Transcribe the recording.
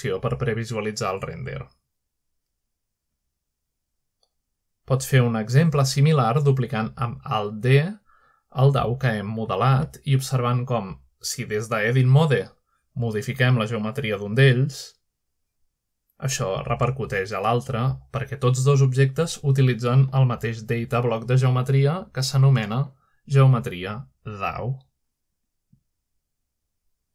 per previsualitzar el render. Pots fer un exemple similar duplicant amb Alt-D el dau que hem modelat i observant com, si des d'Edit Mode modifiquem la geometria d'un d'ells, això repercuteix a l'altre perquè tots dos objectes utilitzen el mateix data block de geometria que s'anomena geometria dau.